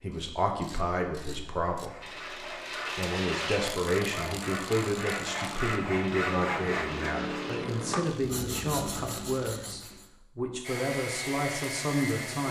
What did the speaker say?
He was occupied with his problem, and in his desperation, he concluded that the stupidity did not greatly matter. Consider being the sharp-cut words which forever slice asunder time.